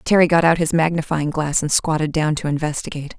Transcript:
Terry got out his magnifying glass and squatted down to investigate.